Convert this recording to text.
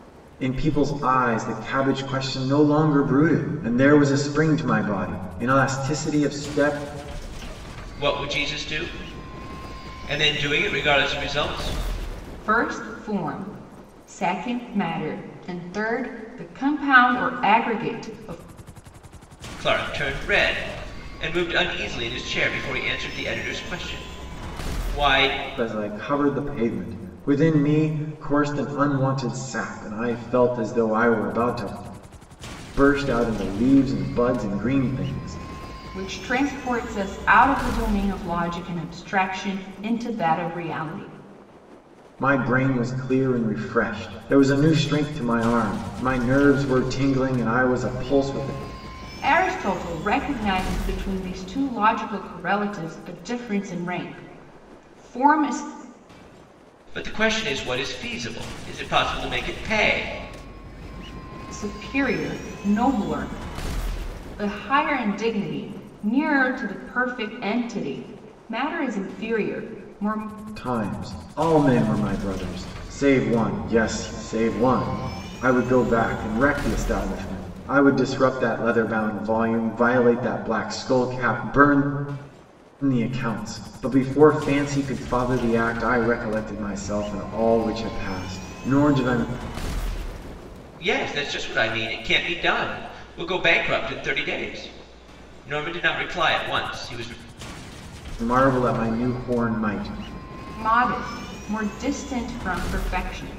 In people's eyes, the cabbage question no longer brooded, and there was a spring to my body, an elasticity of step. What would Jesus do? And then doing it regardless of results? First, form. Second, matter. And third, the compound or aggregate of... Clark turned red and moved uneasily in his chair before he answered the editor's question. Why? As I covered the pavement, within me coursed an unwanted sap, and I felt as though I were about to burst out into leaves and buds and green things. Which transports us out of the domain of logic and abstraction into that of reality. My brain was clear and refreshed. There was a new strength to my arm. My nerves were tingling and I was apulse with it. Aristotle recognizes between these two logical correlatives a difference in rank. Form is... But the question is, what is feasible? Is it possible to make it pay? Superior, nobler, but higher in dignity, nearer to the perfect entity. Matter is inferior, more... Times, all men were my brothers, save one, yes, save one. I would go back and wreck the establishment. I would disrupt that leather-bound volume, violate that black skullcap, burn the accounts. But before fancy could father the act, I recollected myself and all which had passed. Nor did I... Yes, that's just what I mean. It can't be done. We'll go bankrupt in 30 days. Norman did not reply at once. He was... Marvel at my new horn might. Modest, more distant from perfection.